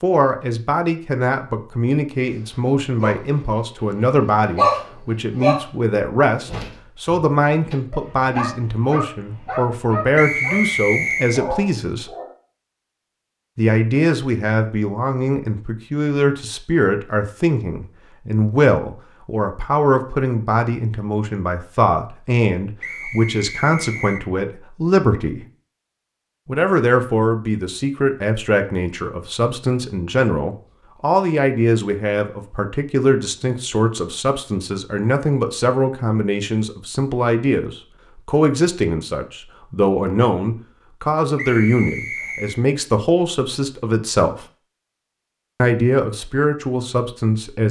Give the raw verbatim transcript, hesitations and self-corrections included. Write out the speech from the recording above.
four. His body cannot but communicate its motion by impulse to another body, which it meets with at rest. So the mind can put bodies into motion, or forbear to do so, as it pleases. The ideas we have belonging and peculiar to spirit are thinking, and will, or a power of putting body into motion by thought, and, which is consequent to it, liberty. Whatever therefore be the secret abstract nature of substance in general, all the ideas we have of particular distinct sorts of substances are nothing but several combinations of simple ideas, coexisting in such, though unknown, cause of their union, as makes the whole subsist of itself. An idea of spiritual substance as